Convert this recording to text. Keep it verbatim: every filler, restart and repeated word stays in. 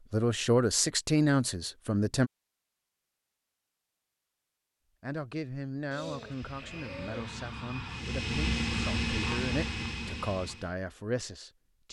little short of sixteen ounces from the temp. And I'll give him now a concoction of metal saffron with a pinch of saltpeter in it to cause diaphoresis.